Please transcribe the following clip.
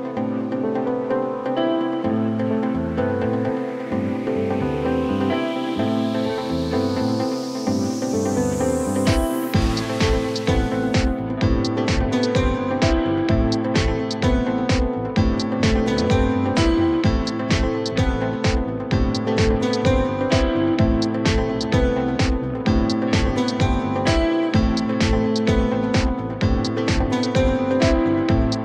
(no speech)